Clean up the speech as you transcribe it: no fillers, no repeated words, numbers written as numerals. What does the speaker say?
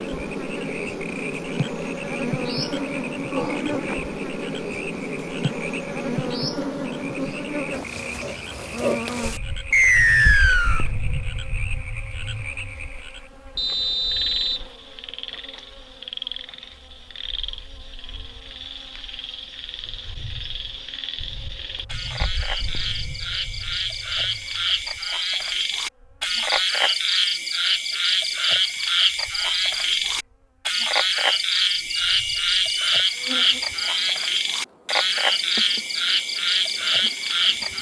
(no speech)